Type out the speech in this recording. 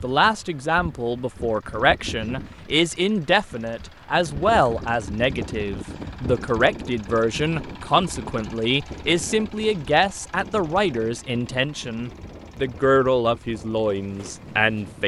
The last example before correction is indefinite as well as negative. The corrected version, consequently, is simply a guess at the writer's intention. The girdle of his loins and